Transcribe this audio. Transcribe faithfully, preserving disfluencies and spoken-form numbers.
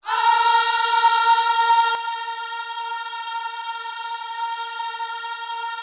(no speech)